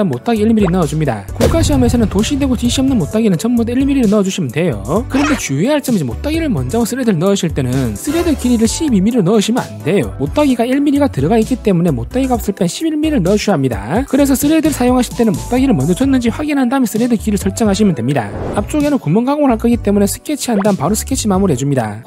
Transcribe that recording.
못따기 1mm 넣어줍니다. 국가시험에서는 도시되고 DC 없는 못따기는 전부 다 1mm를 넣어주시면 돼요. 그런데 주의해야 할 점은 못따기를 먼저 하고 스레드를 넣으실 때는 스레드 길이를 12mm로 넣으시면 안 돼요. 못따기가 1mm가 들어가 있기 때문에 못따기 값을 뺀 11mm를 넣어주셔야 합니다. 그래서 스레드를 사용하실 때는 못따기를 먼저 줬는지 확인한 다음에 스레드 길이를 설정하시면 됩니다. 앞쪽에는 구멍 가공을 할 거기 때문에 스케치한 다음 바로 스케치 마무리 해줍니다.